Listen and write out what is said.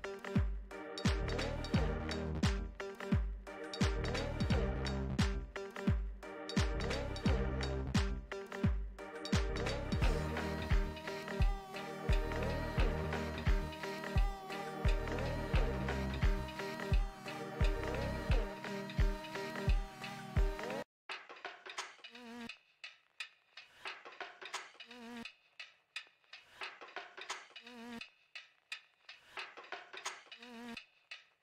(no speech)